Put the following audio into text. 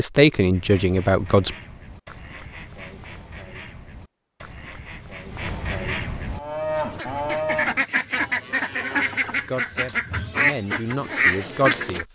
mistaken in judging about God's God saith, men do not see as God seeth.